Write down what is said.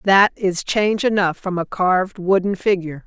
That is change enough from a carved wooden figure.